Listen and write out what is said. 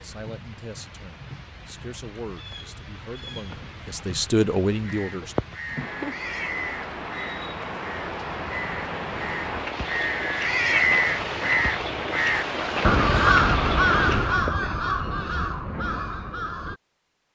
silent and taciturn. Scarce a word was to be heard among them as they stood awaiting the orders.